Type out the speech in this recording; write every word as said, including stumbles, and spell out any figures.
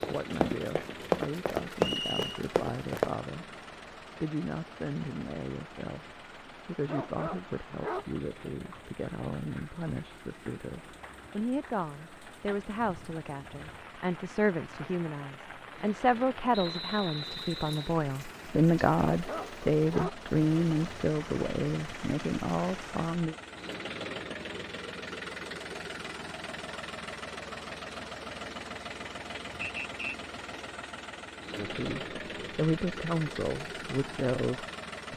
What, my dear, are you talking about? Replied her father. Did you not send him there yourself, because you thought it would help Ulysses to get home and punish the suitors? When he had gone, there was the house to look after, and the servants to humanize, and several kettles of Helen's to keep on the boil. Then the gods stayed and screamed and filled the waves, making all song. So he took counsel with Jove,